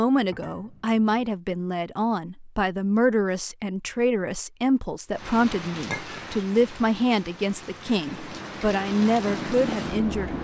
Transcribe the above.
A moment ago I might have been led on by the murderous and traitorous impulse that prompted me to lift my hand against the king, but I never could have injured